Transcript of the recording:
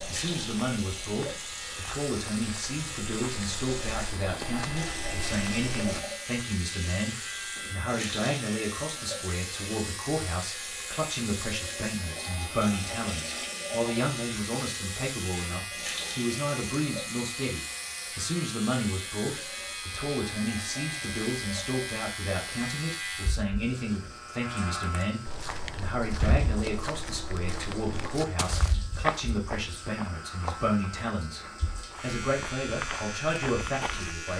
As soon as the money was brought, the call attendant seized the bills and stalked out without counting it or saying anything like, "Thank you, Mr. Man," and hurried diagonally across the square toward the courthouse, clutching the precious banknotes in his bony talons. While the young man was honest and capable enough, he was neither brilliant nor steady. As soon as the money was brought, the tall attorney seized the bills and stalked out without counting it or saying anything like, "Thank you, Mr. Man," and hurried diagonally across the square toward the courthouse, clutching the precious banknotes in his bony talons. "As a great favour, I'll charge you a fat fee if I